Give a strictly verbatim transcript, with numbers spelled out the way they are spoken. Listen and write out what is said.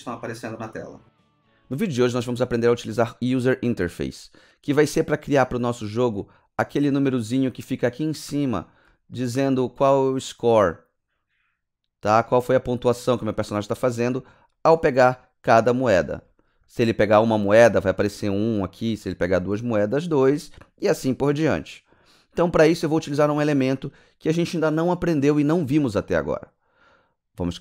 estão aparecendo na tela. No vídeo de hoje nós vamos aprender a utilizar User Interface, que vai ser para criar para o nosso jogo aquele númerozinho que fica aqui em cima, dizendo qual é o score, tá? Qual foi a pontuação que o meu personagem está fazendo ao pegar cada moeda. Se ele pegar uma moeda, vai aparecer um aqui, se ele pegar duas moedas, dois, e assim por diante. Então, para isso, eu vou utilizar um elemento que a gente ainda não aprendeu e não vimos até agora. Vamos